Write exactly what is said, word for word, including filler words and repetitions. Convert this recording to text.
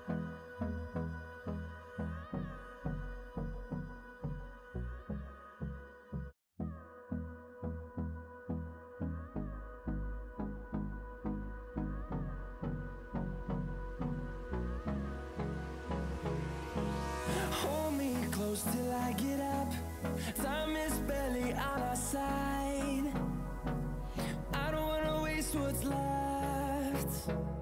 Till I get up, time is barely on our side. I don't wanna waste what's left.